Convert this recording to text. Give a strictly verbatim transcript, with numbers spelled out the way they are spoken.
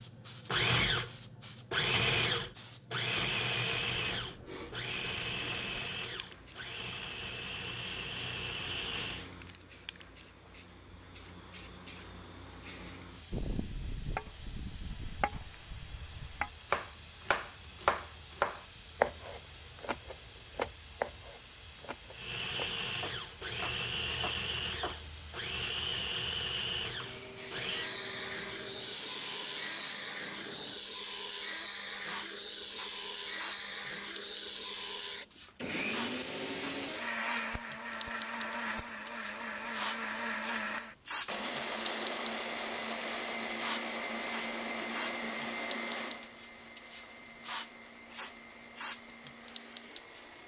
(no speech)